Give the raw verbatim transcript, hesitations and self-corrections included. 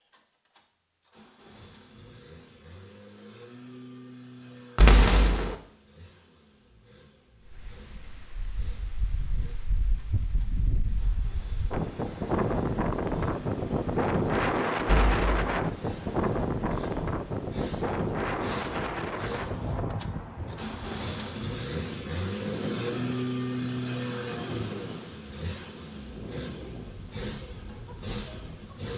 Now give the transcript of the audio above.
(no speech)